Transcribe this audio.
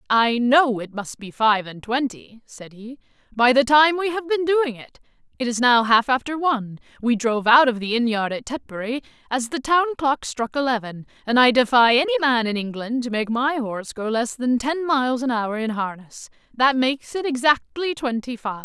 "I know it must be 5:20, said he, "by the time we have been doing it. It is now 1:30. We drove out of the inn-yard at Tetbury as the town clock struck 11, and I defy any man in England to make my horse go less than 10 miles an hour in harness. That makes it exactly 25.